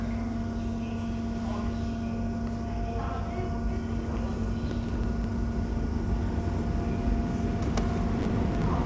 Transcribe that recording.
(no speech)